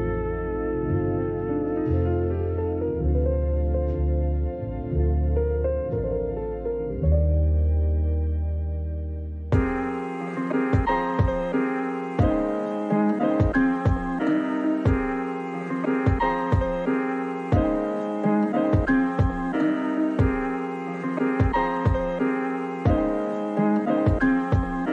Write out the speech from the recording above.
(no speech)